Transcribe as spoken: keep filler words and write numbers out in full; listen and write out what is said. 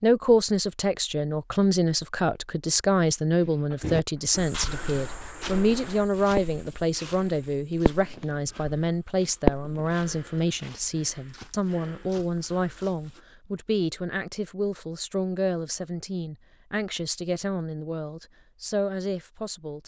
No coarseness of texture nor clumsiness of cut could disguise the nobleman of thirty descents, it appeared, for immediately on arriving at the place of rendezvous he was recognised by the men placed there on Morin's information to seize him. Someone all one's life long would be to an active, wilful, strong girl of seventeen, anxious to get on in the world, so as if possible